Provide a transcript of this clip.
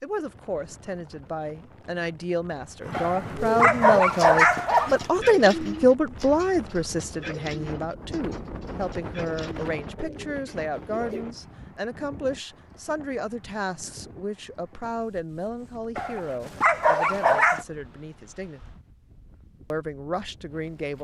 It was, of course, tenanted by an ideal master, dark, proud, and melancholy, but oddly enough, Gilbert Blythe persisted in hanging about too, helping her arrange pictures, lay out gardens, and accomplish sundry other tasks which a proud and melancholy hero evidently considered beneath his dignity. Irving rushed to Green Gables